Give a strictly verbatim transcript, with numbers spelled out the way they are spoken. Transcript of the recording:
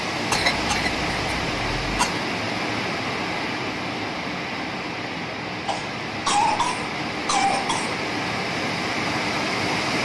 (no speech)